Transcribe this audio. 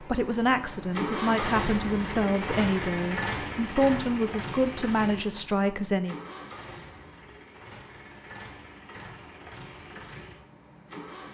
But it was an accident that might happen to themselves any day, and Thornton was as good to manage a strike as any.